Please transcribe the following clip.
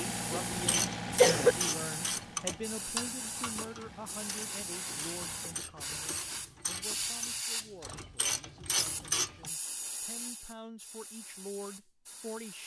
ruffian we learned had been appointed to murder 108 lords and commoners, and were promised rewards for these assassinations: £10 for each lord, 40